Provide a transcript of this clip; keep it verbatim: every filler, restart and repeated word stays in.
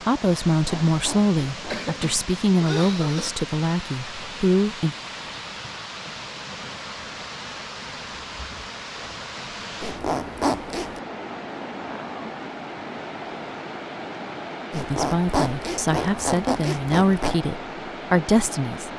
Athos mounted more slowly, after speaking in a low voice to the lackey, who, in this byplay, as I have said it and I now repeat it, our destinies,